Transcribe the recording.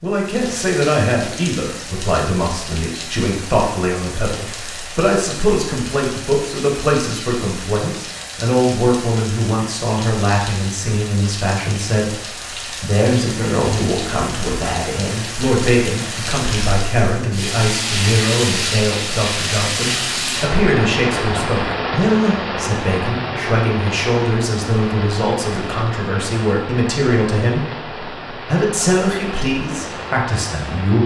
"Well, I can't say that I have either," replied Demosthenes, chewing thoughtfully on the pebble. "But I suppose complaint books are the places for complaints." An old workwoman who once saw her laughing and singing in this fashion said, "There's a girl who will come to a bad end." Lord Bacon, accompanied by Carrick and the ice to Nero and the ale to Dr. Johnson, appeared as Shakespeare spoke. "Well," said Bacon, shrugging his shoulders as though the results of the controversy were immaterial to him, "have it so if you please. Practice them, and you